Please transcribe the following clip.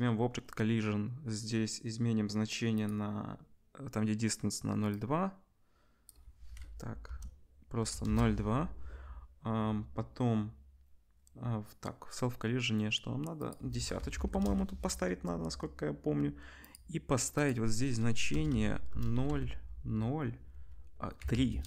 В Object Collision здесь изменим значение на там, где distance, на 0,2. Так, просто 0,2. Потом так, в Self Collision что нам надо? 10, по-моему, тут поставить надо, насколько я помню. И поставить вот здесь значение 0,03.